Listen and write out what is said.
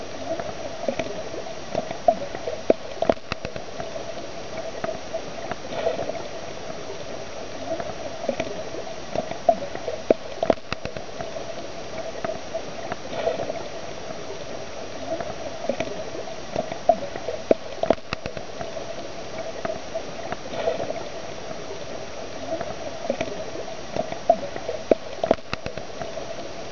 (no speech)